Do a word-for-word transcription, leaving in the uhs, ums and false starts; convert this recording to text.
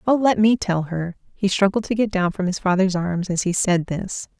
Oh, let me tell her." He struggled to get down from his father's arms as he said this.